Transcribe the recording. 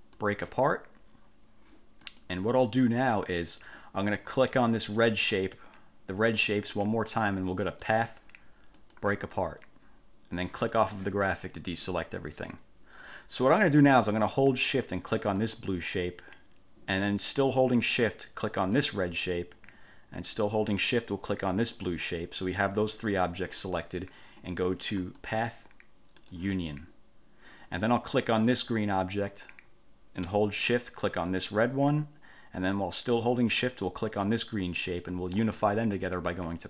break apart. And what I'll do now is I'm going to click on this red shape, the red shapes one more time, and we'll go to path, break apart, and then click off of the graphic to deselect everything. So what I'm going to do now is I'm going to hold shift and click on this blue shape, and then still holding shift, click on this red shape, and still holding shift, we'll click on this blue shape. So we have those three objects selected, and go to path, union. And then I'll click on this green object and hold shift, click on this red one, and then while still holding shift, we'll click on this green shape, and we'll unify them together by going to